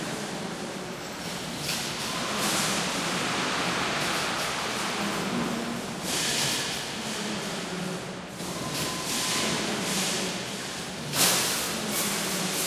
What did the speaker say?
(no speech)